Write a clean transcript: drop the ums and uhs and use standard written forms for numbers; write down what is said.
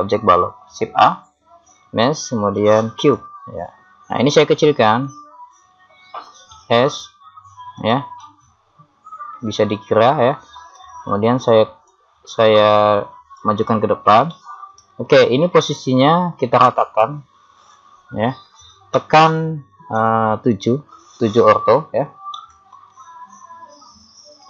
objek balok. Shift A, mesh, kemudian cube ya. Nah, ini saya kecilkan S ya, bisa dikira ya. Kemudian saya majukan ke depan. Oke, ini posisinya kita ratakan ya. Tekan 7 orto ya.